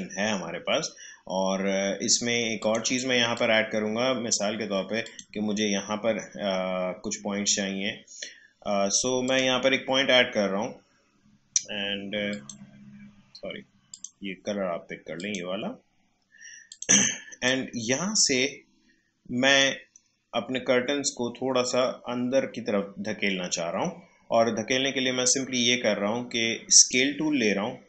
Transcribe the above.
है हमारे पास। और इसमें एक और चीज़ मैं यहाँ पर ऐड करूँगा मिसाल के तौर पे कि मुझे यहाँ पर कुछ पॉइंट्स चाहिए। सो मैं यहाँ पर एक पॉइंट ऐड कर रहा हूँ एंड सॉरी ये कलर आप पिक कर लें ये वाला एंड यहाँ से मैं अपने कर्टन्स को थोड़ा सा अंदर की तरफ धकेलना चाह रहा हूँ। और धकेलने के लिए मैं सिंपली ये कर रहा हूँ कि स्केल टूल ले रहा हूँ